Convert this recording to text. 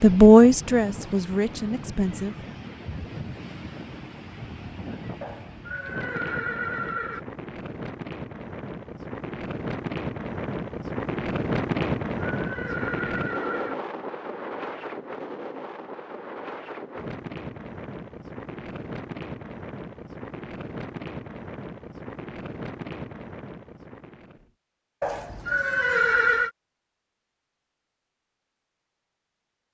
The boy's dress was rich and expensive.